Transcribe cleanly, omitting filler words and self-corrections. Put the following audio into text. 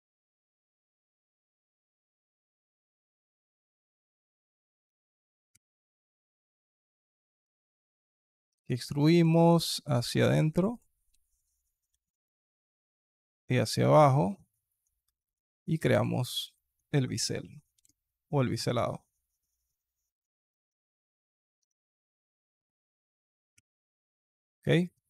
Extruimos hacia adentro y hacia abajo y creamos el bisel o el biselado. Ok,